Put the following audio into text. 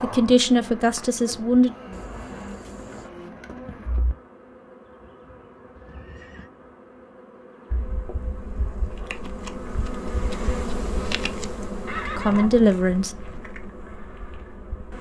The condition of Augustus's wounded... Common deliverance.